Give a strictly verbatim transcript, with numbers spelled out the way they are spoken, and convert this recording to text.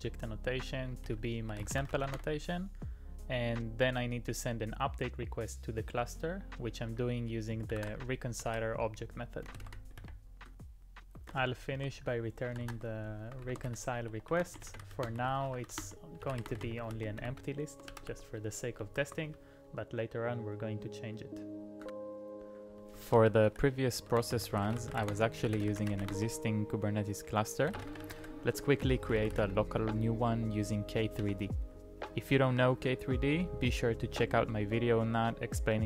object annotation to be my example annotation. And then I need to send an update request to the cluster, which I'm doing using the reconciler object method. I'll finish by returning the reconcile requests. For now, it's going to be only an empty list, just for the sake of testing, but later on we're going to change it. For the previous process runs, I was actually using an existing Kubernetes cluster. Let's quickly create a local new one using K three D. If you don't know K three D, be sure to check out my video on that explaining